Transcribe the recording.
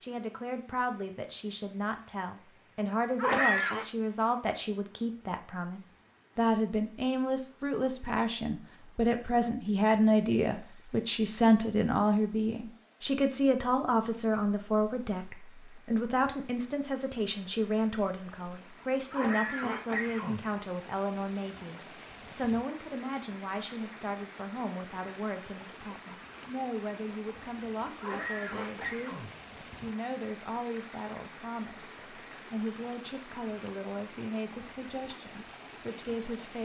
She had declared proudly that she should not tell, and hard as it was, she resolved that she would keep that promise. That had been aimless, fruitless passion, but at present he had an idea, which she scented in all her being. She could see a tall officer on the forward deck, and without an instant's hesitation she ran toward him, calling. Grace knew nothing of Sylvia's encounter with Eleanor Mayhew, so no one could imagine why she had started for home without a word to Miss Patton. Know whether you would come to Lockleigh for a day or two. You know there's always that old promise. And his lordship colored a little as he made the suggestion, which gave his face